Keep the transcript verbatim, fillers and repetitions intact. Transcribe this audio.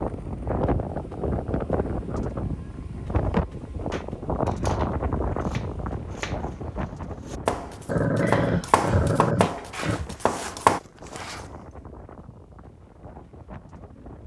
(no speech)